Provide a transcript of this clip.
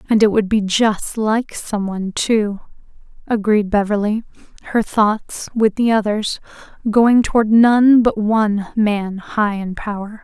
And it would be just like someone, too, agreed Beverly, her thoughts, with the others, going toward none but one man high in power.